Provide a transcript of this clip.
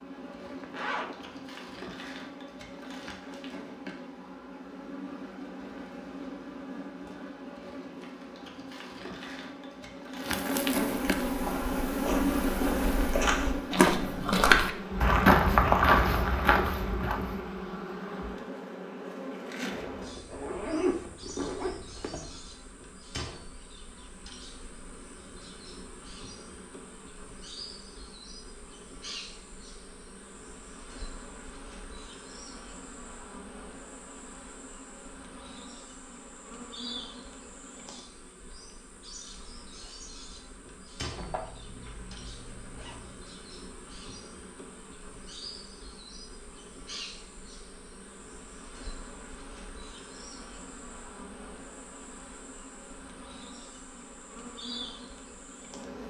(no speech)